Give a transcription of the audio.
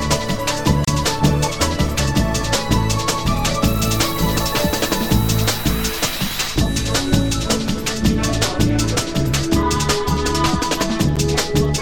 (no speech)